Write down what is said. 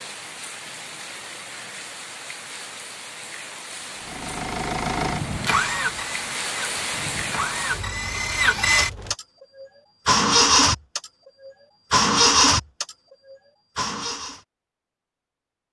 (no speech)